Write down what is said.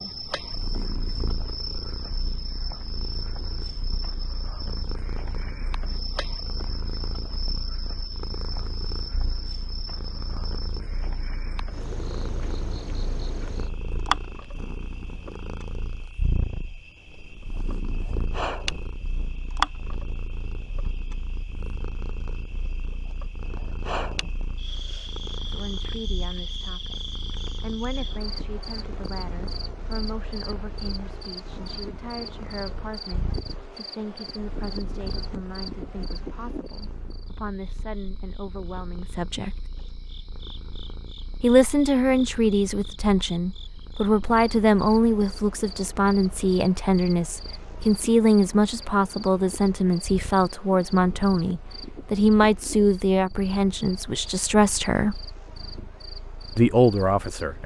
Treaty on this topic, and when at length she attempted the latter, her emotion overcame her speech, and she retired to her apartment to think, if in the present state of her mind to think was possible, upon this sudden and overwhelming subject. He listened to her entreaties with attention, but replied to them only with looks of despondency and tenderness, concealing as much as possible the sentiments he felt towards Montoni, that he might soothe the apprehensions which distressed her. The older officer